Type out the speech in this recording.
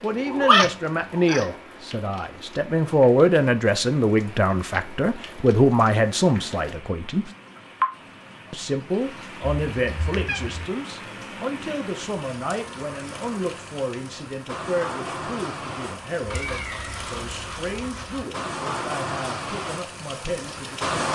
"Good evening, Mr. McNeil," said I, stepping forward and addressing the Wigtown factor, with whom I had some slight acquaintance. Simple, uneventful existence, until the summer night when an unlooked-for incident occurred which proved to be the herald of those strange doings which I have taken up my pen to describe.